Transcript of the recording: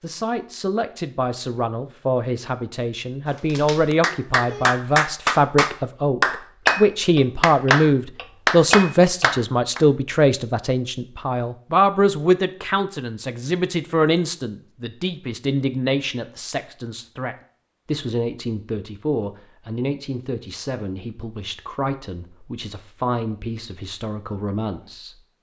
The site selected by Sir Ranulph for his habitation had been already occupied by a vast fabric of oak, which he in part removed, though some vestiges might still be traced of that ancient pile. Barbara's withered countenance exhibited for an instant the deepest indignation at the sexton's threat. This was in 1834, and in 1837 he published Crichton, which is a fine piece of historical romance.